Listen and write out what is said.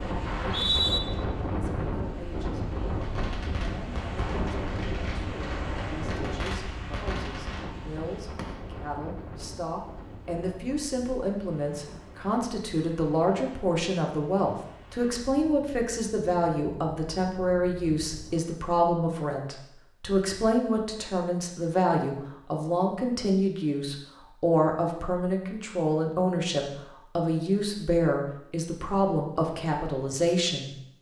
Mills, cattle, stock, and the few simple implements constituted the larger portion of the wealth. To explain what fixes the value of the temporary use is the problem of rent. To explain what determines the value of long-continued use or of permanent control and ownership of a use bearer is the problem of capitalization.